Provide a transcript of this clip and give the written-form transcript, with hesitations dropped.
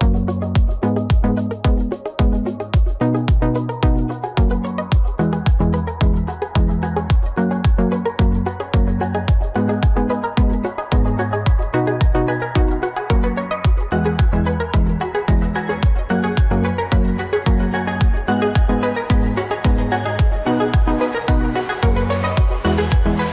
(no speech)